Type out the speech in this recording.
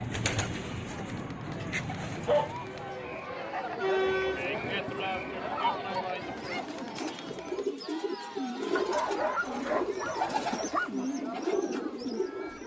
(no speech)